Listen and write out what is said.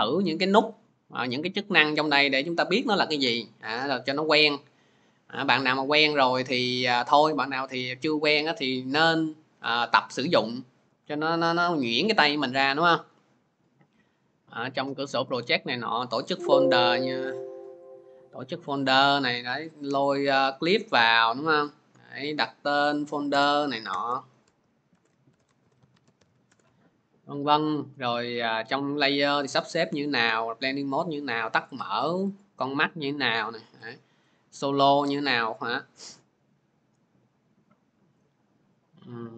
thử những cái nút, những cái chức năng trong đây để chúng ta biết nó là cái gì, rồi cho nó quen. Bạn nào mà quen rồi thì thôi, bạn nào thì chưa quen thì nên tập sử dụng cho nó nhuyễn cái tay mình ra, đúng không? Trong cửa sổ project này nọ, tổ chức folder như tổ chức folder này, đấy, lôi clip vào, đúng không? Đấy, đặt tên folder này nọ, vân vân. Rồi trong layer thì sắp xếp như thế nào, blending mode như thế nào, tắt mở con mắt như thế nào này, đấy, solo như thế nào hả?